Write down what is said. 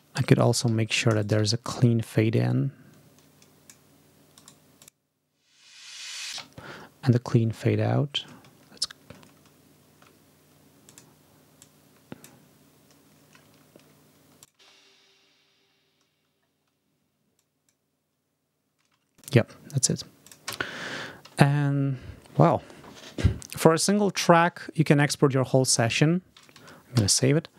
I could also make sure that there's a clean fade in and a clean fade out. Yep, that's it. And well, for a single track, you can export your whole session. I'm going to save it.